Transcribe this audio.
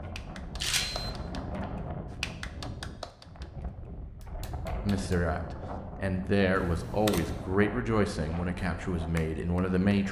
Mr. Act. And there was always great rejoicing when a capture was made in one of the many